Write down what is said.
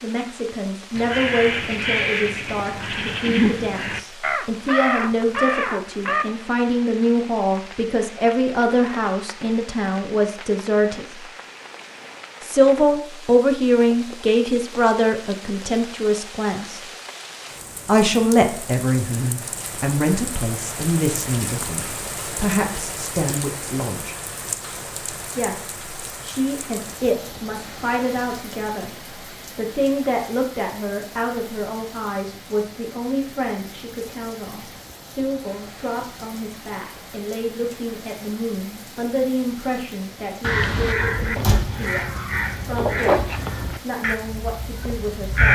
The Mexicans never wait until it is dark to begin the dance, and Thea had no difficulty in finding the new hall because every other house in the town was deserted. Silvo, overhearing, gave his brother a contemptuous glance. I shall let everything and rent a place in this neighborhood, perhaps Stanwix Lodge. Yes, she and it must fight it out together. The thing that looked at her out of her own eyes was the only friend she could count on. Silvo dropped on his back and lay looking at the moon, under the impression that he was still looking at Thea, from it, not knowing what to do with herself.